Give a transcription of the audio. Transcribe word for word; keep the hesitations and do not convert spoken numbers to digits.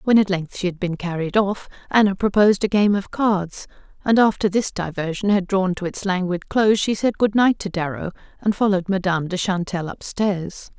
When at length she had been carried off, Anna proposed a game of cards, and after this diversion had drawn to its languid close, she said good night to Darrow and followed Madame de Chantelle upstairs.